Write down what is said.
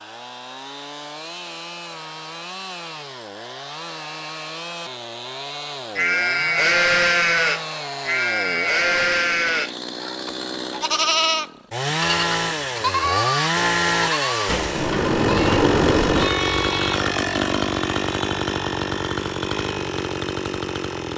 (no speech)